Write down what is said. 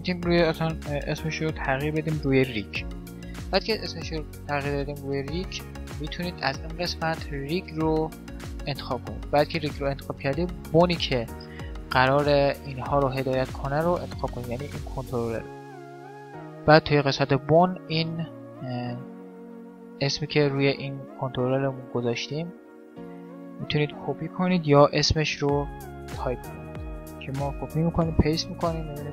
میتونیم روی اصلا اسمش رو تغییر بدیم روی ریک. بعد که اسمش رو تغییر دادیم روی ریک میتونید از این قسمت ریک رو انتخاب کنید. بعد که ریک رو انتخاب کردیم بونی که قرار اینها رو هدایت کنه رو انتخاب کنید، یعنی این کنترلر. بعد توی قسمت بون این اسمی که روی این کنترلرمون گذاشتیم میتونید کپی کنید یا اسمش رو تایپ کنید که ما کپی میکنیم، پیست میکنیم،